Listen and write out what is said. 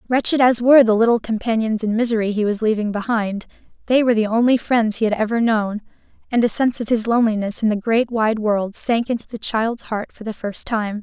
Wretched as were the little companions in misery he was leaving behind, they were the only friends he had ever known, and a sense of his loneliness in the great wide world sank into the child's heart for the first time.